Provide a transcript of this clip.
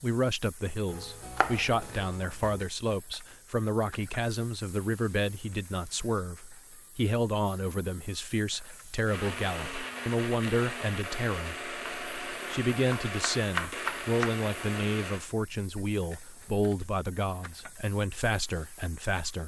We rushed up the hills. We shot down their farther slopes. From the rocky chasms of the riverbed he did not swerve. He held on over them his fierce, terrible gallop, in a wonder and a terror. She began to descend, rolling like the nave of fortune's wheel, bowled by the gods, and went faster and faster.